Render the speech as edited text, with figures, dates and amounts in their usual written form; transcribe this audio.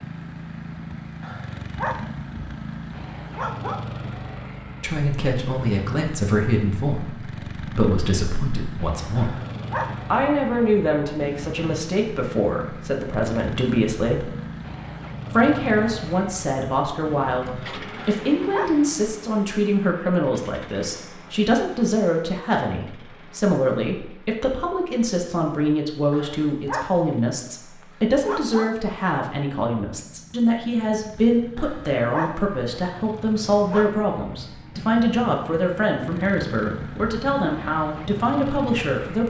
Trey had kept only a glance of her hidden form, but was disappointed once more. "I never knew them to make such a mistake before," said the president dubiously. Frank Harris once said of Oscar Wilde, "If England insists on treating her criminals like this, she doesn't deserve to have any." Similarly, if the public insists on bringing its woes to its columnists, it doesn't deserve to have any columnists, and that he has been put there on purpose to help them solve their problems, to find a job for their friend from Harrisburg, or to tell them how to find a publisher for their